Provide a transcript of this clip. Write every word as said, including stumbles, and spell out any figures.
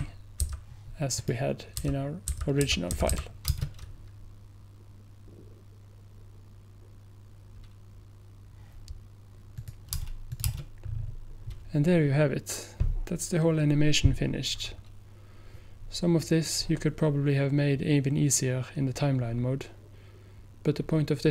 as we had in our original file. And there you have it. That's the whole animation finished. Some of this you could probably have made even easier in the timeline mode, but the point of this